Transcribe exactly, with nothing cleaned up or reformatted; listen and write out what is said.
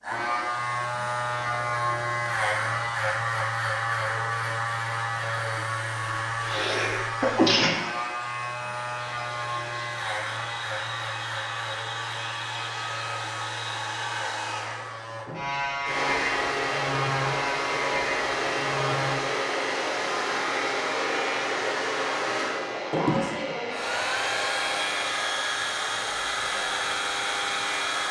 (no speech)